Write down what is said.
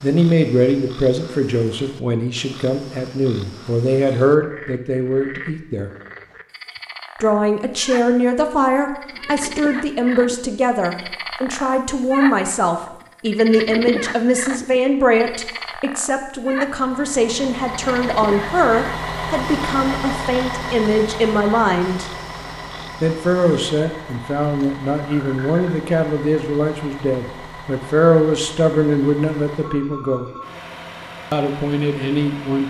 Then he made ready the present for Joseph when he should come at noon, for they had heard that they were to eat there. Drawing a chair near the fire, I stirred the embers together and tried to warm myself, even the image of Mrs. Van Brandt, except when the conversation had turned on her, had become a faint image in my mind. Then Pharaoh sent and found that not even one of the cattle of the Israelites was dead. But Pharaoh was stubborn and would not let the people go. God appointed anyone